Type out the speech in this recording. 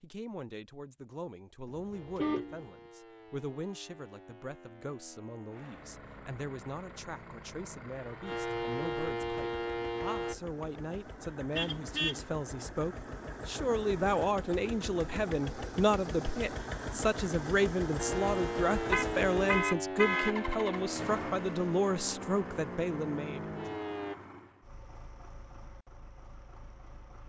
He came one day towards the gloaming to a lonely wood in the fenlands, where the wind shivered like the breath of ghosts among the leaves, and there was not a track or trace of man or beast, and no bird's pipe. "Ah, Sir White Knight," said the man whose tears fell as he spoke, "surely thou art an angel of heaven, not of the pit, such as have ravened and slaughtered throughout this fair land since good King Pellam was struck by the dolorous stroke that Balin made."